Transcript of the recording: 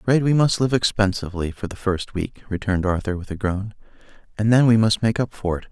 "Right, we must live expensively for the first week," returned Arthur with a groan, "and then we must make up for it.